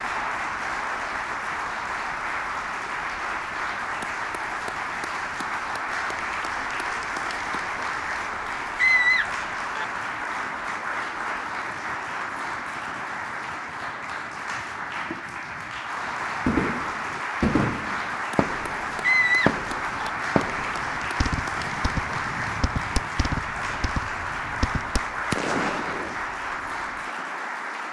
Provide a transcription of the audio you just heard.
(no speech)